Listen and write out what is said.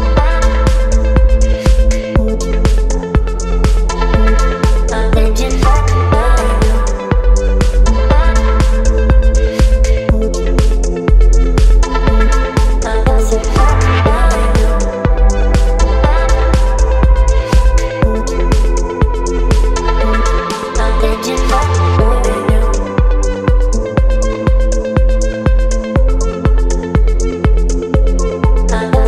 (no speech)